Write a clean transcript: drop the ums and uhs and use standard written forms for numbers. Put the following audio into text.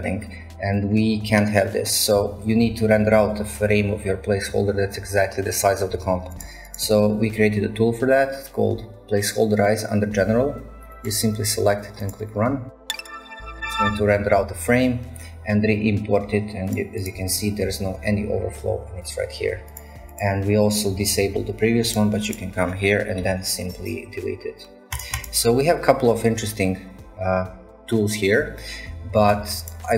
and we can't have this. So you need to render out a frame of your placeholder that's exactly the size of the comp. So we created a tool for that. It's called placeholderize under general. You simply select it and click run. It's going to render out the frame and re-import it, and as you can see, there is no any overflow, and it's right here. And we also disabled the previous one, but you can come here and then simply delete it. So we have a couple of interesting tools here, but I